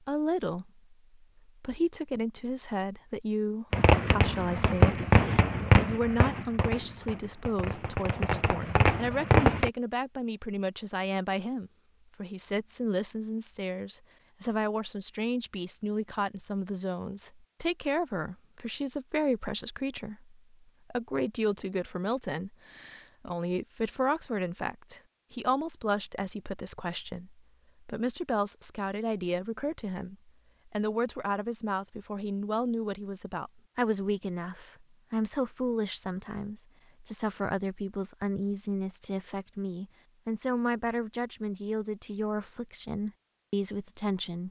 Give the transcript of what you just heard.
A little. But he took it into his head that you, how shall I say it, that you were not ungraciously disposed towards Mr. Thorne. And I reckon he's taken aback by me pretty much as I am by him, for he sits and listens and stares, as if I were some strange beast newly caught in some of the zones. Take care of her, for she is a very precious creature. A great deal too good for Milton, only fit for Oxford, in fact. He almost blushed as he put this question, but Mr. Bell's scouted idea recurred to him, and the words were out of his mouth before he well knew what he was about. I was weak enough. I am so foolish sometimes to suffer other people's uneasiness to affect me, and so my better judgment yielded to your affliction. These with attention,